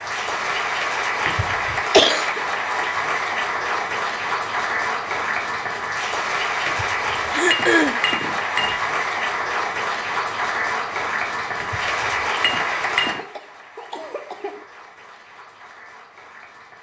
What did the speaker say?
(no speech)